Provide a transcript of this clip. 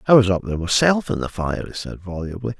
I was up there myself in the fire, he said volubly.